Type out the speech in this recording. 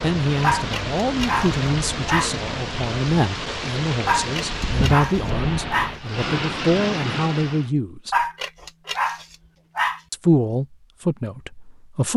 Then he asked about all the accoutrements which he saw upon the men, and the horses, and about the arms, and what they were for, and how they were used. Fool, footnote.